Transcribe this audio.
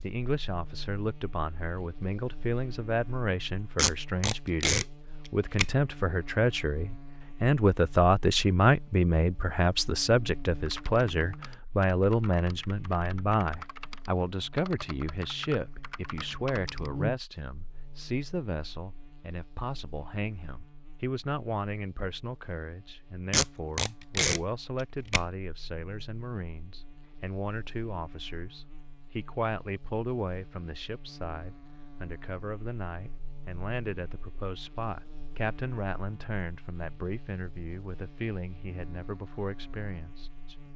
The English officer looked upon her with mingled feelings of admiration for her strange beauty, with contempt for her treachery, and with the thought that she might be made perhaps the subject of his pleasure by a little management by and by. "I will discover to you his ship, if you swear to arrest him, seize the vessel, and if possible hang him." He was not wanting in personal courage, and therefore, with a well-selected body of sailors and marines, and 1 or 2 officers, he quietly pulled away from the ship's side under cover of the night, and landed at the proposed spot. Captain Rattlin turned from that brief interview with a feeling he had never before experienced.